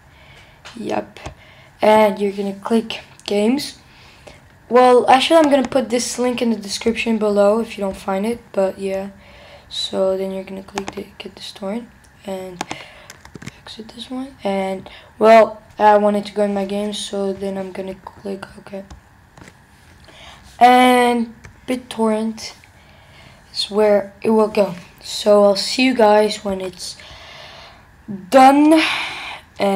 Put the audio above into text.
Yep. And you're gonna click games. Well, actually I'm gonna put this link in the description below if you don't find it, but yeah. So then you're gonna click get this torrent and exit this one. And well, I wanted to go in my games, so then I'm gonna click OK. And BitTorrent is where it will go. So I'll see you guys when it's done.